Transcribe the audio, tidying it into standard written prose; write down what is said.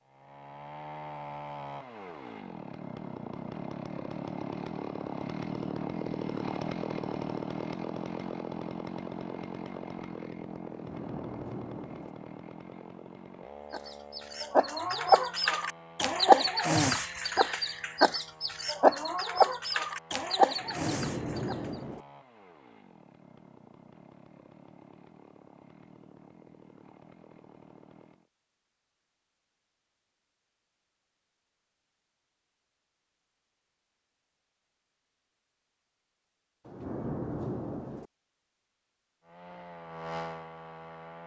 (no speech)